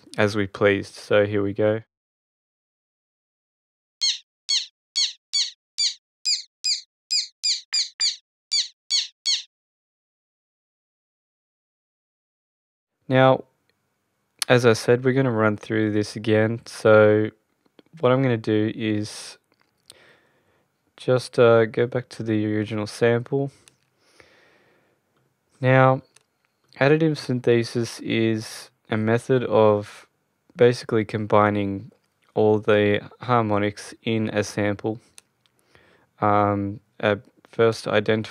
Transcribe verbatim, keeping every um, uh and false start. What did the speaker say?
as we pleased. So here we go. Now, as I said, we're going to run through this again. So what I'm going to do is just uh, go back to the original sample. Now, additive synthesis is a method of basically combining all the harmonics in a sample. Um, uh, first identify